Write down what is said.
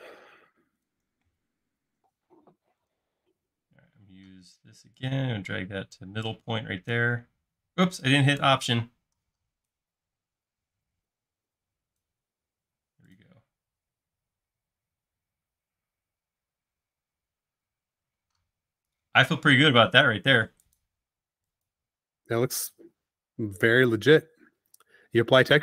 Use this again and drag that to middle point right there. Oops, I didn't hit Option. There we go. I feel pretty good about that right there. That looks very legit. You apply text